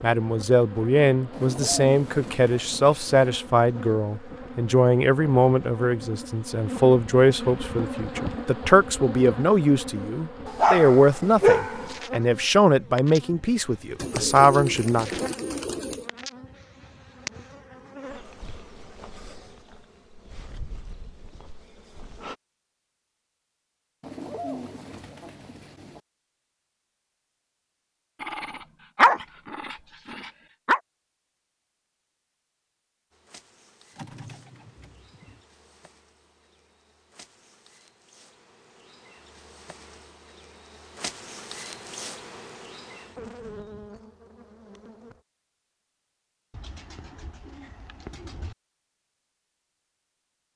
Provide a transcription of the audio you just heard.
Mademoiselle Bourienne was the same coquettish, self-satisfied girl, enjoying every moment of her existence and full of joyous hopes for the future. The Turks will be of no use to you. They are worth nothing, and have shown it by making peace with you. A sovereign should not...